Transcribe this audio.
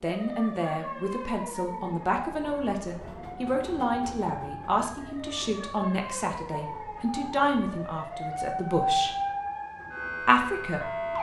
Then and there, with a pencil on the back of an old letter, he wrote a line to Larry asking him to shoot on next Saturday and to dine with him afterwards at the Bush. Africa,